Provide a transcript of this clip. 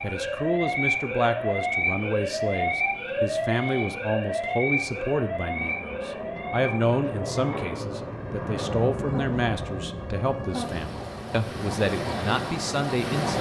that as cruel as Mr. Black was to runaway slaves, his family was almost wholly supported by Negroes. I have known in some cases that they stole from their masters to help this family. Was that it would not be Sunday inside.